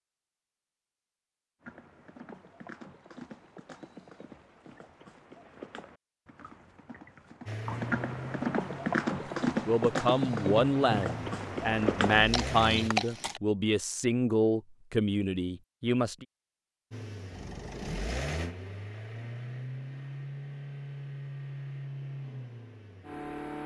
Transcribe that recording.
will become one land, and mankind will be a single community. You must...